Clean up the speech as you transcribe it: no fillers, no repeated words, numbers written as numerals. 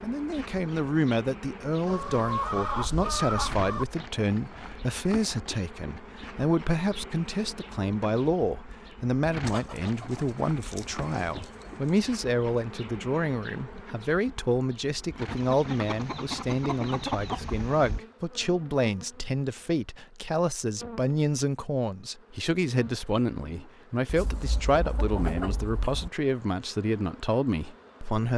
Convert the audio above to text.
And then there came the rumour that the Earl of Dorincourt was not satisfied with the turn affairs had taken, and would perhaps contest the claim by law, and the matter might end with a wonderful trial. When Mrs. Errol entered the drawing room, a very tall, majestic-looking old man was standing on the tiger-skin rug. What chilblains, tender feet, calluses, bunions and corns. He shook his head despondently, and I felt that this dried-up little man was the repository of much that he had not told me. Upon her